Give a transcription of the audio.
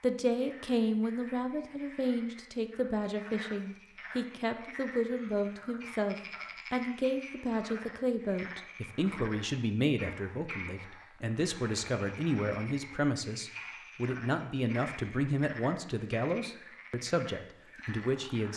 The day came when the rabbit had arranged to take the badger fishing. He kept the wooden boat to himself and gave the badger the clay boat. If inquiry should be made after Wolkenlicht, and this were discovered anywhere on his premises, would it not be enough to bring him at once to the gallows? Its subject, into which he had